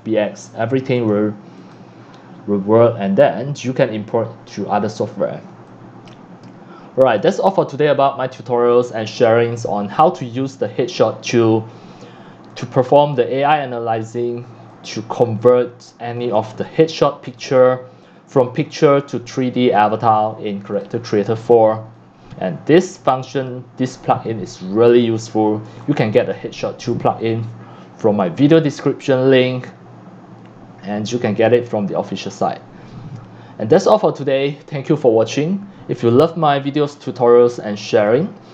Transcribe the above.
BX, everything will work, and then you can import to other software. Alright, that's all for today about my tutorials and sharings on how to use the headshot tool to perform the AI analyzing to convert any of the headshot picture from picture to 3D avatar in Character Creator 4. And this function, this plugin is really useful. You can get the headshot tool plugin from my video description link, and you can get it from the official site. And that's all for today. Thank you for watching. If you love my videos, tutorials, and sharing,